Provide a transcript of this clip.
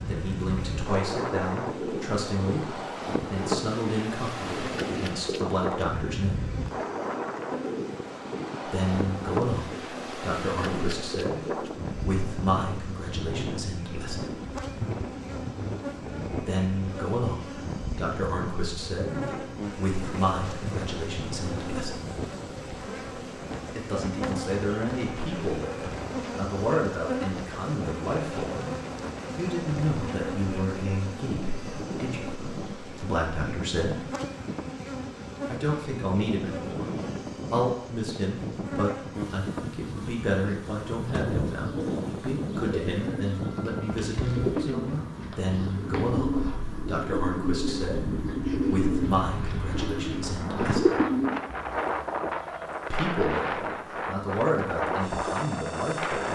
Then he blinked twice at Val, trustingly, and snuggled in comfortably against the Black Doctor's neck. "Then go along," Dr. Arnquist said, "with my congratulations and blessing." "Then go along," Dr. Arnquist said, "with my congratulations and blessing." It doesn't even say there are any people there. Not a word about any kind of life form. "You didn't know that you were a guinea pig, did you?" the Black Doctor said. "I don't think I'll need him anymore. I'll miss him, but I think it would be better if I don't have him now. Be good to him and let me visit him once in a while." "Then go along," Dr. Arnquist said, "with my congratulations and blessing." People, not a word about any kind of life form.